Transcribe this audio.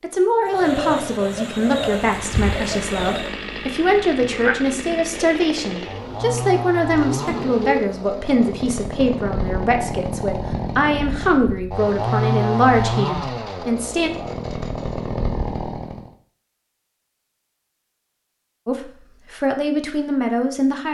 It's immoral and impossible as you can look your best, my precious love, if you enter the church in a state of starvation, just like one of them respectable beggars what pins a piece of paper on their waistcoats with "I am hungry" wrote upon it in large hand, and for it lay between the meadows and the high